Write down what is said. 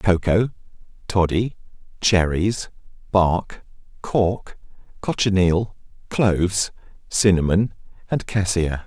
cocoa, toddy, cherries, bark, cork, cochineal, cloves, cinnamon, and cassia.